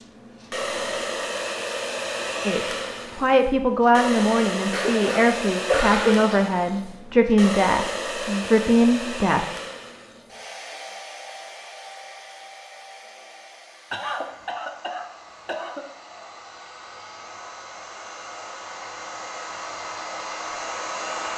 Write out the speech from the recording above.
Quiet people go out in the morning and see airplanes passing overhead, dripping death, dripping death.